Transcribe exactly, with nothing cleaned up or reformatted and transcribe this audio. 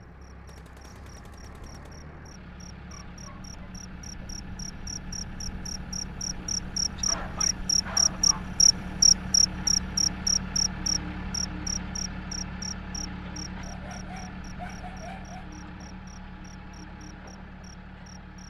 (no speech)